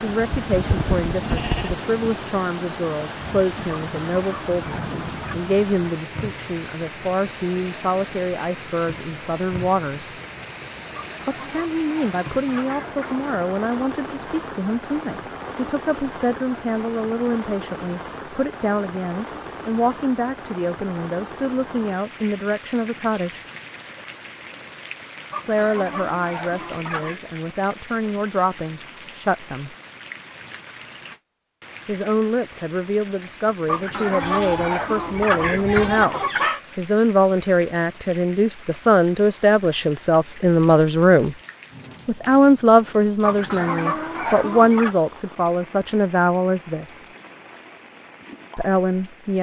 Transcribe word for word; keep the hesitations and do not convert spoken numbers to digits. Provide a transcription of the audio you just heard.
His reputation for indifference to the frivolous charms of girls clothed him with a noble coldness, and gave him the distinction of a far-seen, solitary iceberg in southern waters. "What can he mean by putting me off till to-morrow, when I wanted to speak to him to-night?" He took up his bedroom candle a little impatiently, put it down again, and walking back to the open window, stood looking out in the direction of the cottage. Clara let her eyes rest on his, and without turning or dropping, shut them. His own lips had revealed the discovery which he had made on the first morning in the new house. His own voluntary act had induced the son to establish himself in the mother's room. With Allan's love for his mother's memory, but one result could follow such an avowal as this. Ellen,